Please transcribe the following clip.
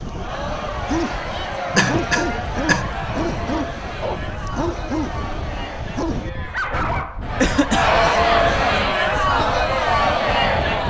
(no speech)